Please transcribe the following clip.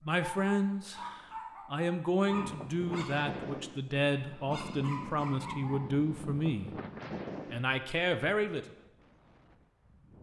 My friends, I am going to do that which the dead often promised he would do for me, and I care very little